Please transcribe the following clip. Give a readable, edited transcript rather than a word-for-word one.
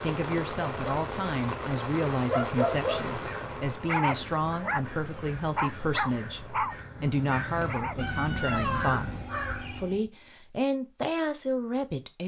Think of yourself at all times as realizing conception, as being a strong and perfectly healthy personage, and do not harbor a contrary thought. And there's a rabbit